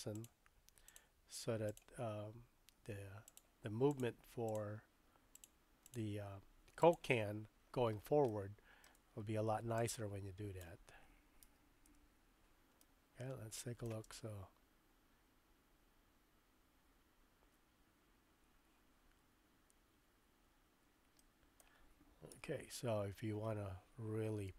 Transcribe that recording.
so that the movement for the Coke can going forward will be a lot nicer when you do that. Okay, let's take a look. So okay, so if you want to really